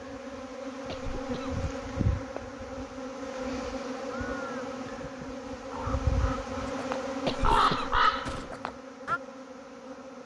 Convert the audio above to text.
(no speech)